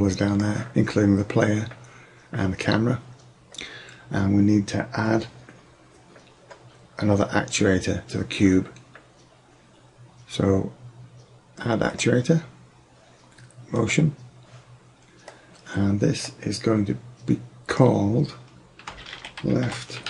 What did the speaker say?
was down there, including the player and the camera, and we need to add another actuator to the cube. So add actuator, motion, and this is going to be called left